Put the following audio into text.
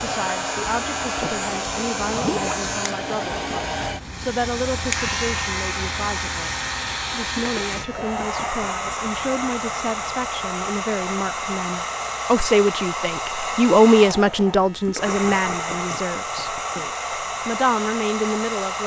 Besides, the object is to prevent any violent measures on my brother's part, so that a little precipitation may be advisable. This morning I took them by surprise, and showed my dissatisfaction in a very marked manner. "Oh, say what you think. You owe me as much indulgence as a madman deserves." Madame remained in the middle of